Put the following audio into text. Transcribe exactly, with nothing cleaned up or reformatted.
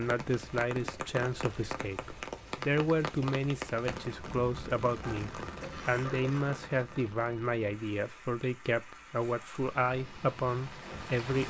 not the slightest chance of escape. There were too many savages close about me, and they must have divined my ideas, for they kept a watchful eye upon every